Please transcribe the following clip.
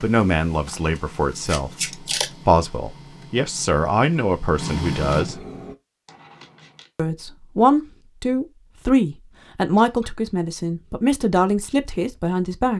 But no man loves labor for itself. Boswell. Yes, sir, I know a person who does. Birds. 1, 2, 3. And Michael took his medicine, but Mr. Darling slipped his behind his back.